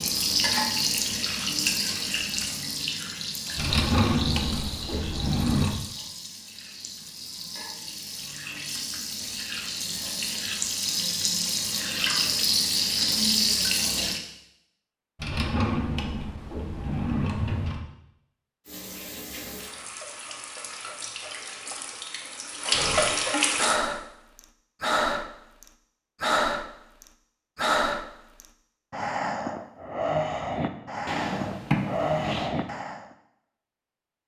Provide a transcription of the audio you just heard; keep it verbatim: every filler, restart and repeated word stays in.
(no speech)